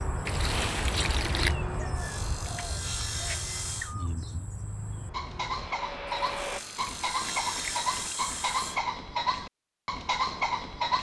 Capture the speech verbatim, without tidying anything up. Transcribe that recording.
(no speech)